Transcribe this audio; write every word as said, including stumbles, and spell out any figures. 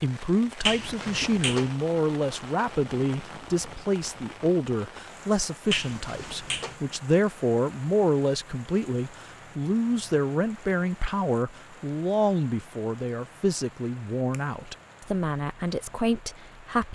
Improved types of machinery more or less rapidly displace the older, less efficient types, which therefore, more or less completely, lose their rent-bearing power long before they are physically worn out. The manor and its quaint, happy